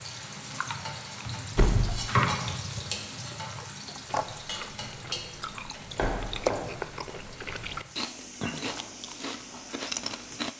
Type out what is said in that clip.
(no speech)